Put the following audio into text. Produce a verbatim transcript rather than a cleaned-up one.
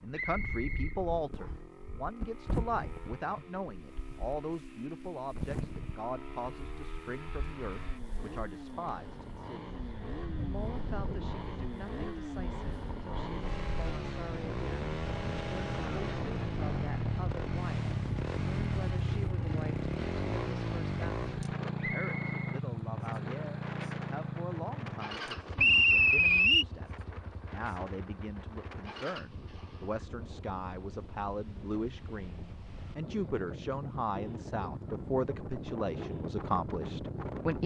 In the country, people alter. One gets to life without knowing it. All those beautiful objects that God causes to spring from the earth, which are despised in cities. Mola felt that she could do nothing decisive until she was in Bolsari again. She was thinking about that other wife, and whether she were the wife to continue this first battle. Parents of little La Valliere have for a long time perceived and been amused at it. Now they begin to look concerned. The western sky was a pallid bluish-green, and Jupiter shone high in the south before the capitulation was accomplished. When